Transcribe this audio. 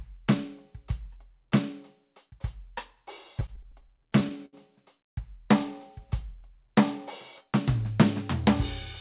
(no speech)